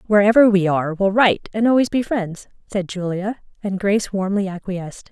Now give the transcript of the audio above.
"Wherever we are, we'll write and always be friends," said Julia, and Grace warmly acquiesced.